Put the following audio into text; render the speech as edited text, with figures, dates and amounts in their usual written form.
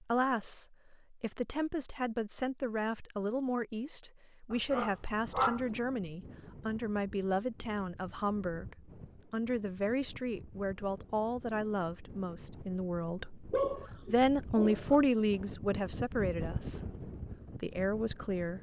Alas! if the tempest had but sent the raft a little more east, we should have passed under Germany, under my beloved town of Hamburg, under the very street where dwelt all that I loved most in the world. Then only 40 leagues would have separated us. The air was clear,